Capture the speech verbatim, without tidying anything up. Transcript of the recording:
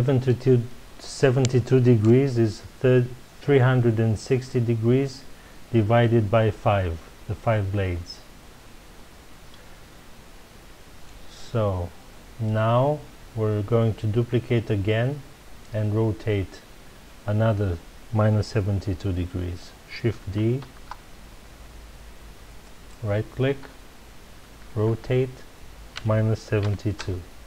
seventy-two, seventy-two degrees is three hundred sixty degrees divided by five, the five blades. So now we're going to duplicate again and rotate another minus seventy-two degrees. Shift D, right click, rotate, minus seventy-two.